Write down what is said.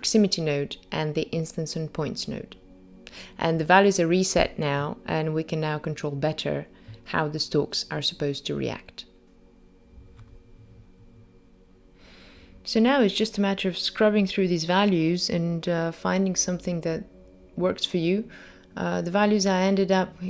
proximity node and the instance endpoints node. And the values are reset now, and we can now control better how the stalks are supposed to react. So now it's just a matter of scrubbing through these values and finding something that works for you. The values I ended up